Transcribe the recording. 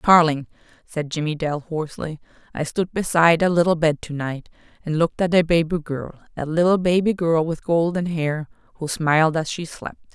"Parling," said Jimmie Dale hoarsely. "I stood beside a little bed tonight and looked at a baby girl with golden hair, who smiled as she slept.